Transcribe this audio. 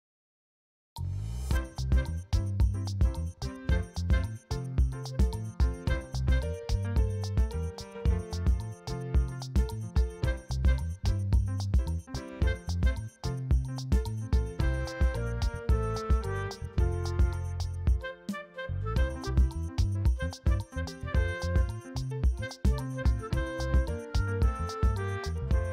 (no speech)